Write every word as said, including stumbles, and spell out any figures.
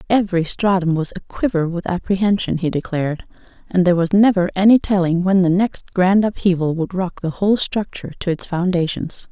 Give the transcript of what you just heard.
Every stratum was aquiver with apprehension, he declared, and there was never any telling when the next grand upheaval would rock the whole structure to its foundations.